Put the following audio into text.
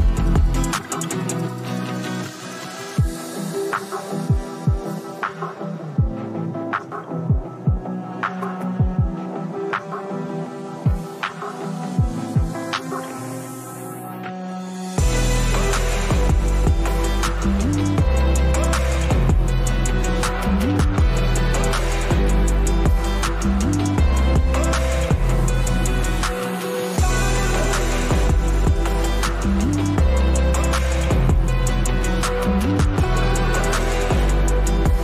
(no speech)